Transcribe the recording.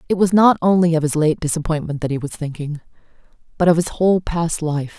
It was not only of his late disappointment that he was thinking, but of his whole past life.